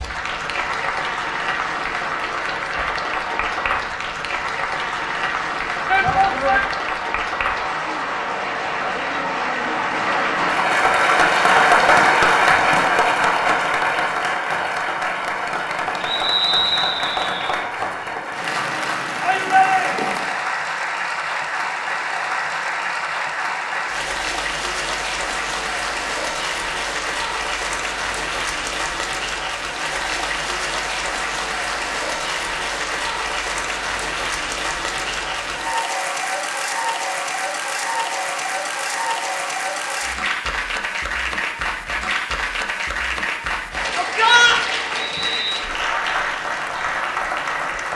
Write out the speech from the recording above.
(no speech)